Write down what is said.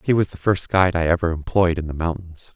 He was the first guide I ever employed in the mountains.